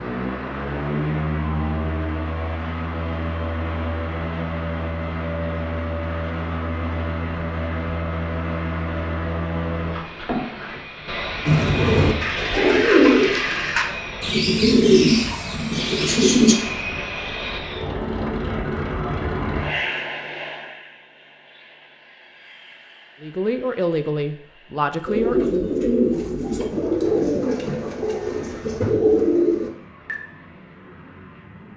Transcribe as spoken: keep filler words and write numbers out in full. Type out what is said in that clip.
Legally or illegally? Logically or...